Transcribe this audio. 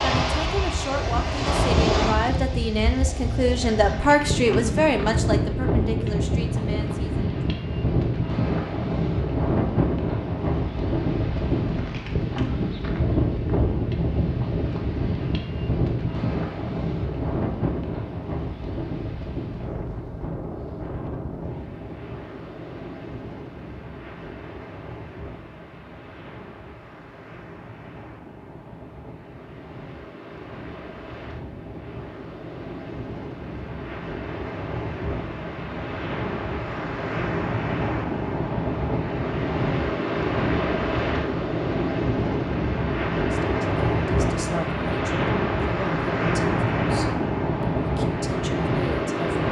Having taken a short walk through the city, arrived at the unanimous conclusion that Park Street was very much like the perpendicular streets of Man's Heath.